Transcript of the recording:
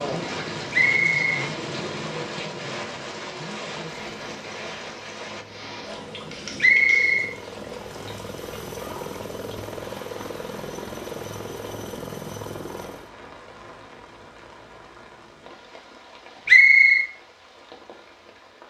(no speech)